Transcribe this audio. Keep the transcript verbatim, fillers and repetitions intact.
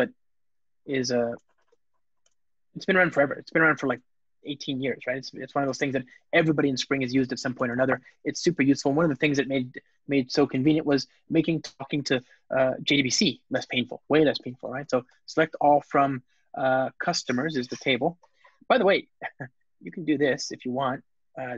is a, it's been around forever. It's been around for like eighteen years, right? It's, it's one of those things that everybody in Spring has used at some point or another. It's super useful. And one of the things that made made so convenient was making talking to uh, J D B C less painful, way less painful, right? So select all from uh, customers is the table. By the way, you can do this if you want. Uh,